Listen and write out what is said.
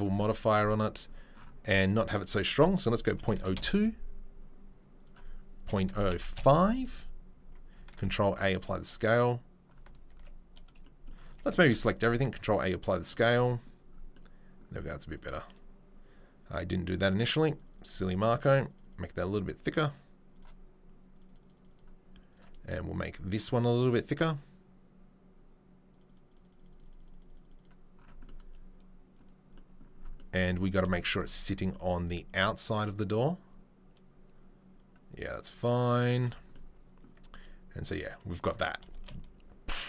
modifier on it and not have it so strong. So let's go 0.02, 0.05, Control A, apply the scale. Let's maybe select everything, Control A, apply the scale. There we go, that's a bit better. I didn't do that initially. Silly Marco. Make that a little bit thicker. And we'll make this one a little bit thicker. And we got to make sure it's sitting on the outside of the door. Yeah, that's fine. And so yeah, we've got that.